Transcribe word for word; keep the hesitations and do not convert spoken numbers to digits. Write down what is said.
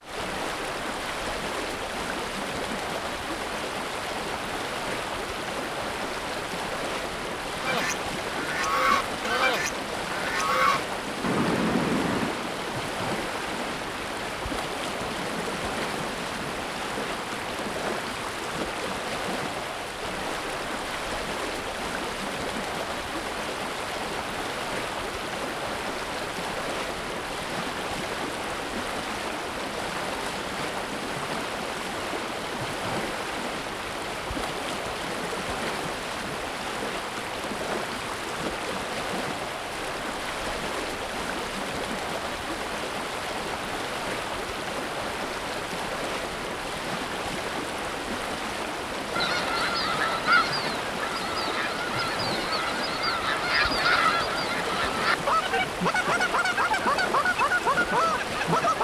(no speech)